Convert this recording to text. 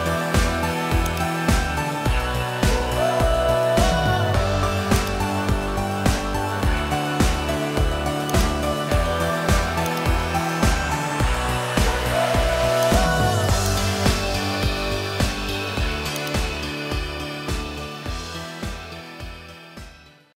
(no speech)